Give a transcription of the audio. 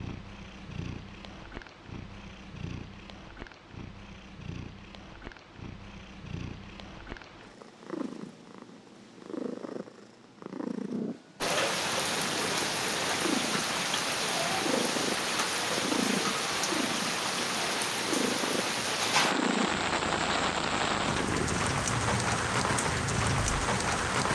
(no speech)